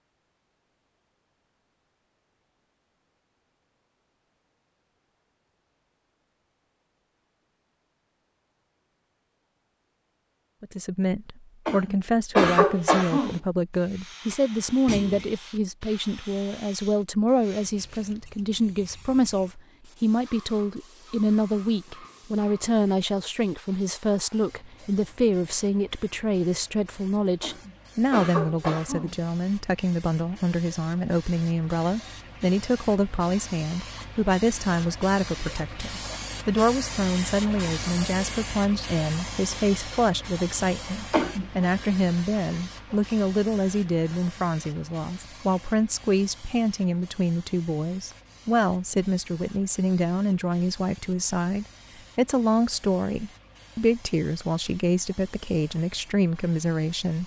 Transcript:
But to submit, or to confess to a lack of zeal for the public good. He said this morning that if his patient were as well tomorrow as his present condition gives promise of, he might be told in another week, "When I return I shall shrink from his first look, in the fear of seeing it betray this dreadful knowledge." "Now then, little girl," said the gentleman, tucking the bundle under his arm and opening the umbrella. Then he took hold of Polly's hand, who by this time was glad of her protector. The door was thrown suddenly open and Jasper plunged in, his face flushed with excitement, and after him Ben, looking a little as he did when Phronsie was lost, while Prince squeezed panting in between the two boys. "Well," said Mr. Whitney, sitting down and drawing his wife to his side, "it's a long story." Big tears while she gazed up at the cage in extreme commiseration.